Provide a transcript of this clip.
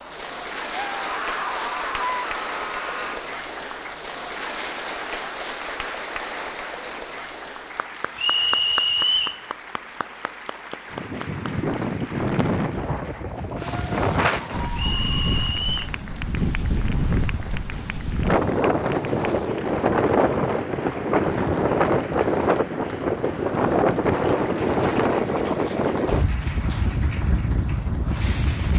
(no speech)